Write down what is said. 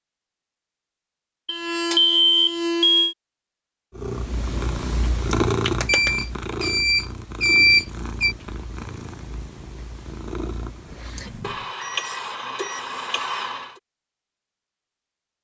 (no speech)